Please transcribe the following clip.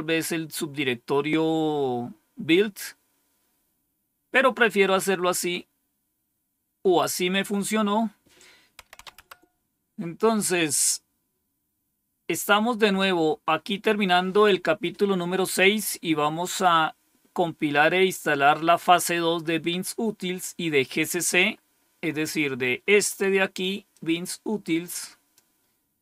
vez el subdirectorio build, pero prefiero hacerlo así, o así me funcionó. Entonces, estamos de nuevo aquí terminando el capítulo número 6 y vamos a compilar e instalar la fase 2 de beansutils y de GCC, es decir, de este de aquí, beansutils,